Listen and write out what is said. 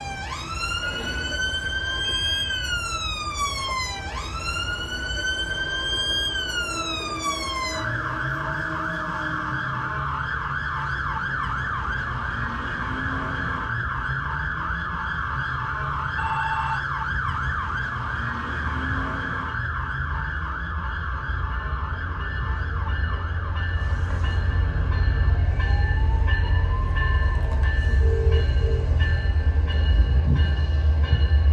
(no speech)